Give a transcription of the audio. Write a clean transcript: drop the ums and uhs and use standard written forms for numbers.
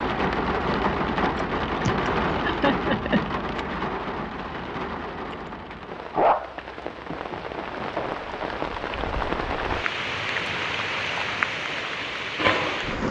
(no speech)